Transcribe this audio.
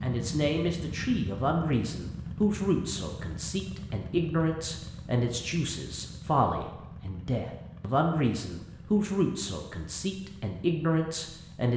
and its name is the tree of unreason, whose roots are conceit and ignorance, and its juices folly and death. Of unreason, whose roots are conceit and ignorance,